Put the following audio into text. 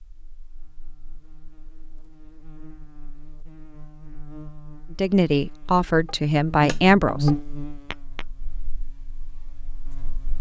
Dignity offered to him by Ambrose.